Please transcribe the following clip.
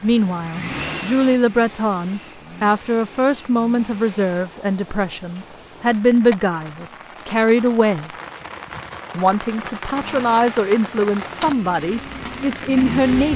Meanwhile, Julie Le Breton, after a first moment of reserve and depression, had been beguiled, carried away. Wanting to patronize or influence somebody, it's in her nature